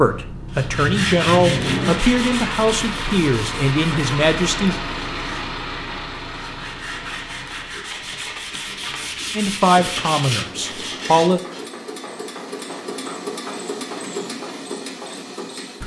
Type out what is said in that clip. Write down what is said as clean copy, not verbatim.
Attorney General, appeared in the House of Peers and in His Majesty's and 5 commoners, all of